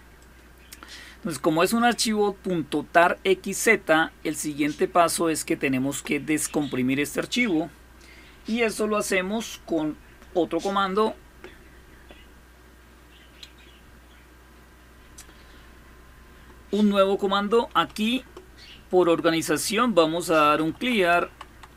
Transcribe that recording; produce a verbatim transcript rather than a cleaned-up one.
Entonces, como es un archivo .tarxz, el siguiente paso es que tenemos que descomprimir este archivo, y eso lo hacemos con otro comando un nuevo comando. Aquí por organización vamos a dar un clear